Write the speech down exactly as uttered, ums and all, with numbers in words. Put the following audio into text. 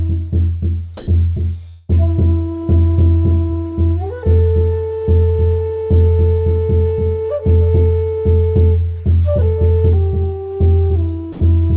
(no speech)